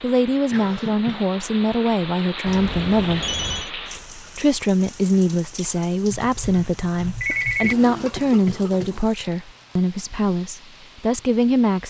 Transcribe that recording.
The lady was mounted on her horse and led away by her triumphant lover. Tristram, it is needless to say, was absent at the time, and did not return until their departure of his palace, thus giving him access